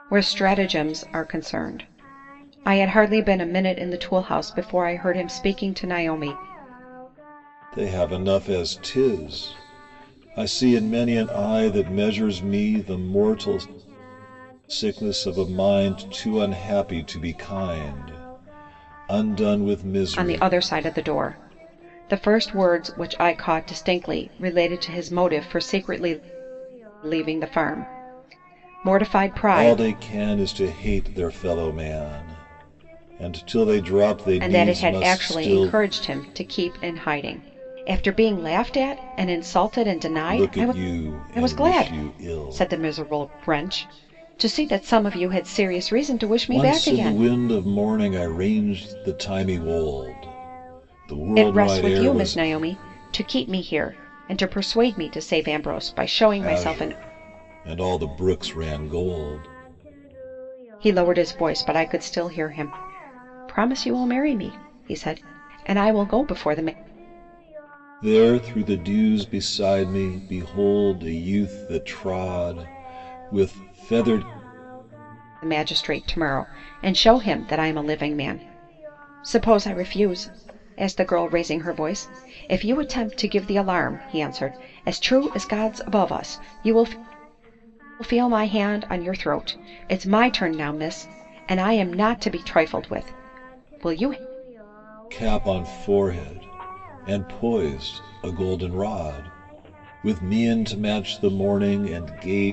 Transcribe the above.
where stratagems are concerned. I had hardly been a minute in the tool house before I heard him speaking to Naomi. They have enough as 'tis. I see in many an eye that measures me the mortal sickness of a mind too unhappy to be kind, undone with misery. On the other side of the door. The first words which I caught distinctly related to his motive for secretly leaving the farm. Mortified pride. All they can is to hate their fellow man, and till they drop they and that it had actually encouraged him to keep in hiding. After being laughed at and insulted and denied, I was glad, said the miserable wretch, to see that some of you had serious reason to wish me back again. Once in the wind of morning I ranged the thymy wold. It rests with you, Miss Naomi, to keep me here, and to persuade me to save Ambrose by showing myself an... And all the brooks ran gold. He lowered his voice, but I could still hear him. Promise you will marry me, he said, and I will go before the... There through the dews beside me, behold a youth that trod with feathered... the magistrate tomorrow, and show him that I am a living man. Suppose I refuse? Asked the girl, raising her voice. If you attempt to give the alarm, he answered, as true as God's above us, you will feel my hand on your throat. It's my turn now, miss, and I am not to be trifled with. Will you? Cap on forehead, and poised a golden rod, with mien to match the morning and gay